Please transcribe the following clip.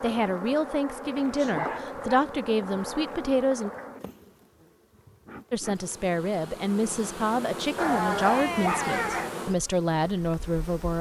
They had a real Thanksgiving dinner. The doctor gave them sweet potatoes and sent a spare rib, and Mrs. Cobb a chicken and a jar of mincemeat. Mr. Ladd in North Riverboro